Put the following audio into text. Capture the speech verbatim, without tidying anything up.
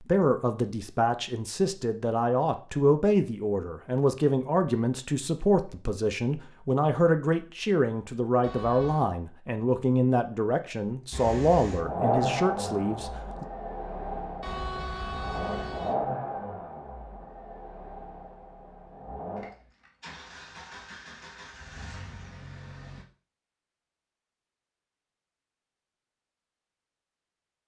bearer of the dispatch insisted that I ought to obey the order, and was giving arguments to support the position, when I heard a great cheering to the right of our line, and looking in that direction, saw Lawler in his shirt sleeves